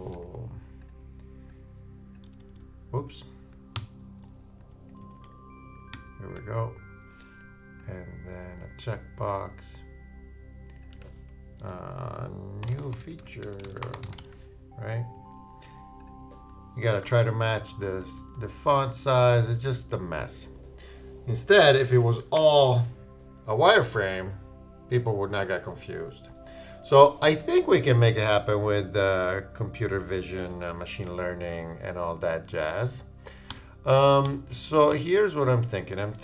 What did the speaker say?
Whoops. Here we go. And then a checkbox. New feature, right? You gotta try to match the font size. It's just a mess. Instead, if it was all a wireframe, people would not get confused. So I think we can make it happen with computer vision, machine learning, and all that jazz. So here's what I'm thinking.